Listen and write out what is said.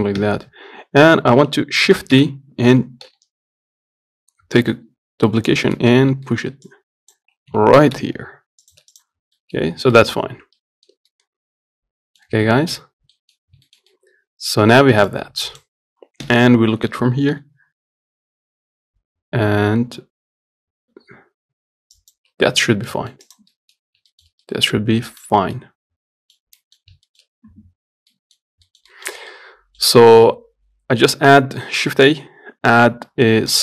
like that. And I want to Shift D and take a duplication and push it right here. Okay, so that's fine. Okay, guys. So now we have that. And we look at from here. And that should be fine. That should be fine. So I just add Shift A, add a